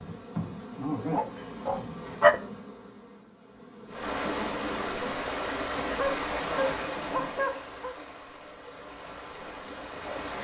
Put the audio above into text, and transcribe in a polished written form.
Okay.